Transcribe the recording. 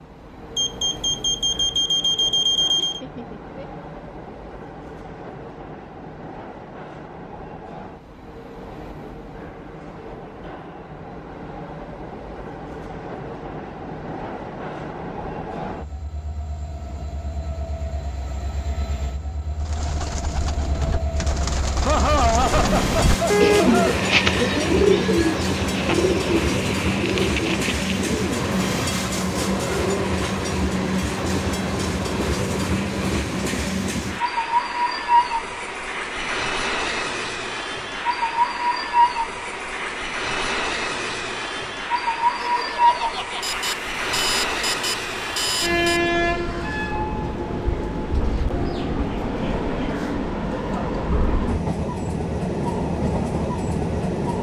(no speech)